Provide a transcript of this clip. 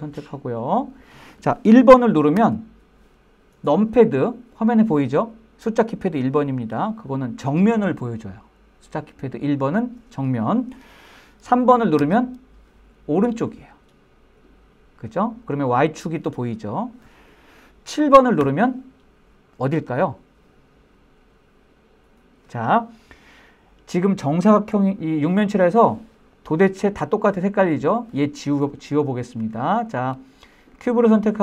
선택하고요. 자, 1번을 누르면 넘패드 화면에 보이죠? 숫자 키패드 1번입니다. 그거는 정면을 보여줘요. 숫자 키패드 1번은 정면. 3번을 누르면 오른쪽이에요. 그죠? 그러면 Y축이 또 보이죠? 7번을 누르면 어딜까요? 자, 지금 정사각형 이 육면체라서 도대체 다 똑같아 헷갈리죠? 얘 지워보겠습니다. 자, 큐브를 선택하고